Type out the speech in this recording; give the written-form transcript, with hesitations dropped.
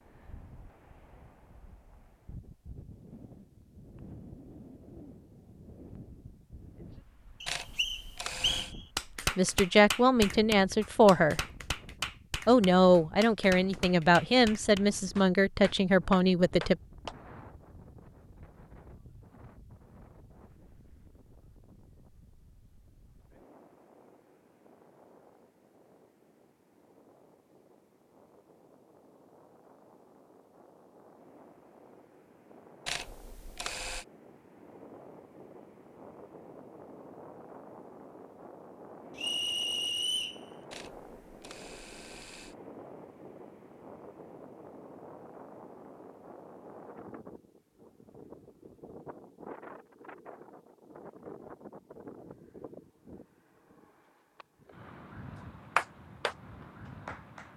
Mr. Jack Wilmington answered for her. "Oh, no, I don't care anything about him," said Mrs. Munger, touching her pony with the tip.